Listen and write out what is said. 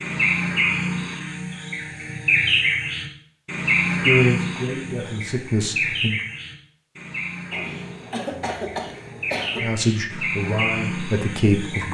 Experience great death and sickness. Passage arrived at the Cape of